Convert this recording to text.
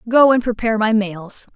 Go and prepare my meals.